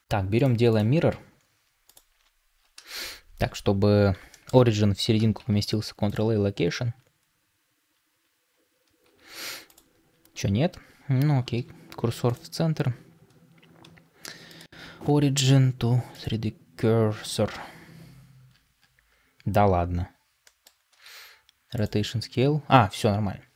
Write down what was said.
Так, берем, делаем mirror. Так, чтобы origin в серединку поместился, Ctrl-A location. Чё, нет? Ну окей, курсор в центр. Origin to 3D cursor. Да ладно. Rotation scale. А, все нормально.